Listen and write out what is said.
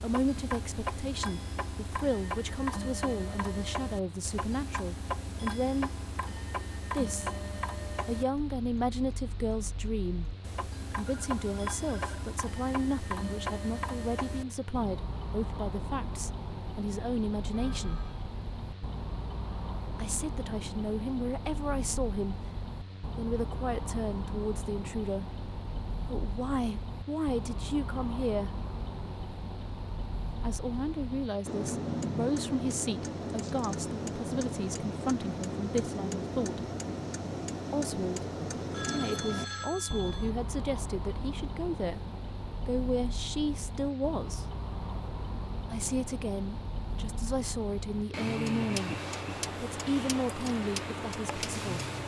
a moment of expectation, the thrill which comes to us all under the shadow of the supernatural, and then this, a young and imaginative girl's dream, convincing to herself but supplying nothing which had not already been supplied both by the facts and his own imagination. I said that I should know him wherever I saw him, then with a quiet turn towards the intruder. But why did you come here? As Orlando realised this, he rose from his seat, aghast at the possibilities confronting him from this line of thought. Oswald. It was Oswald who had suggested that he should go there, go where she still was. I see it again, just as I saw it in the early morning, but even more plainly if that is possible.